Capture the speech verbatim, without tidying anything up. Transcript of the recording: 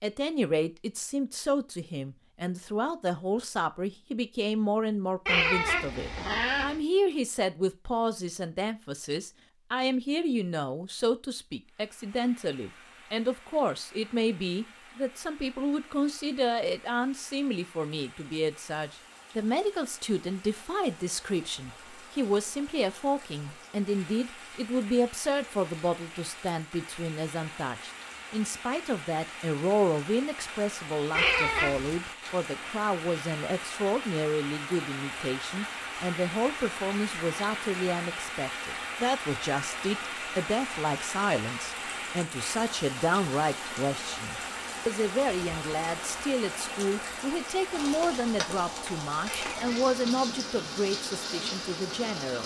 At any rate, it seemed so to him, and throughout the whole supper he became more and more convinced of it. "I'm here," he said with pauses and emphasis. "I am here, you know, so to speak, accidentally. And of course, it may be that some people would consider it unseemly for me to be at such." The medical student defied description. He was simply a Fokking, and indeed it would be absurd for the bottle to stand between as untouched. In spite of that, a roar of inexpressible laughter followed, for the crowd was an extraordinarily good imitation, and the whole performance was utterly unexpected. That was just it, a death-like silence, and to such a downright question. As a very young lad, still at school, who had taken more than a drop too much, and was an object of great suspicion to the general.